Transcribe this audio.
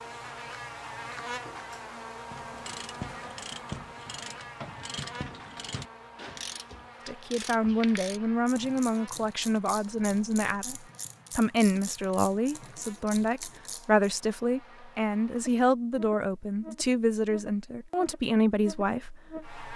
He had found one day when rummaging among a collection of odds and ends in the attic. "Come in, Mr. Lawley," said Thorndyke, rather stiffly, and, as he held the door open, the two visitors entered. "I don't want to be anybody's wife.